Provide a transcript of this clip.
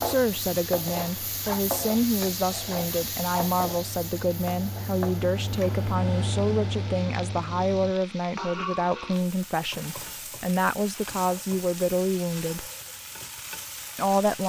Sir, said a good man, for his sin he was thus wounded. And I marvel, said the good man, how you durst take upon you so rich a thing as the high order of knighthood without clean confession, and that was the cause you were bitterly wounded. All that